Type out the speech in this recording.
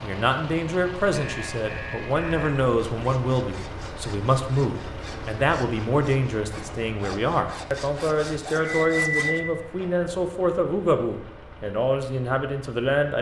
"We are not in danger at present," she said, "but one never knows when one will be, so we must move, and that will be more dangerous than staying where we are. I conquer this territory in the name of Queen and so forth of Ugabu, and all the inhabitants of the land